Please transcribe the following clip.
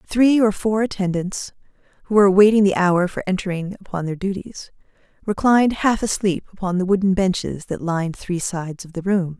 3 or 4 attendants, who were awaiting the hour for entering upon their duties, reclined half asleep upon the wooden benches that lined 3 sides of the room.